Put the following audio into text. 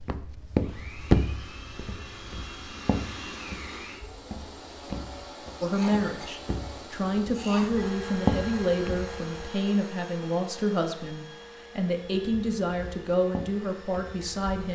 For her marriage, trying to find relief from the heavy labor, from the pain of having lost her husband, and the aching desire to go and do her part beside him